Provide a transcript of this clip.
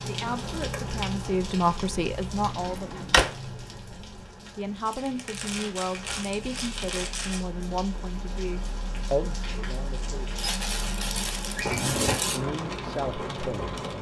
The absolute supremacy of democracy is not all that we have. The inhabitants of the New World may be considered from more than one point of view.